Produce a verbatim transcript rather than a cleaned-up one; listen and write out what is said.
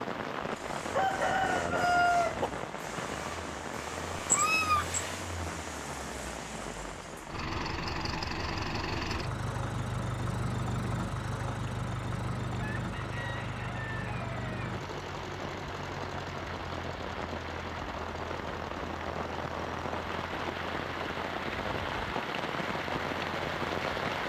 (no speech)